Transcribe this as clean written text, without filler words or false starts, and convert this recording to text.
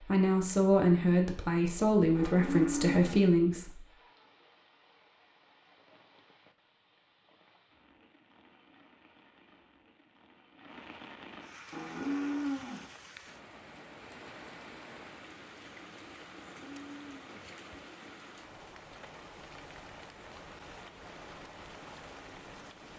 I now saw and heard the play solely with reference to her feelings.